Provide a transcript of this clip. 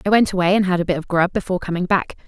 I went away and had a bit of grub before coming back.